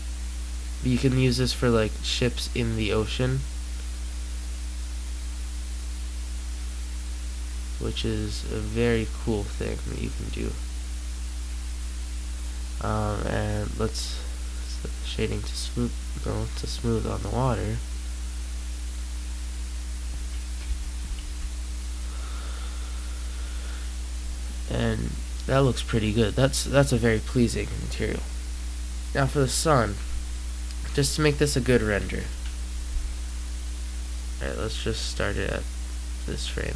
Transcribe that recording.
You can use this for like ships in the ocean, which is a very cool thing that you can do. And let's set the shading to smooth on the water. And that looks pretty good. That's a very pleasing material. Now for the sun, just to make this a good render. Alright, let's just start it at this frame.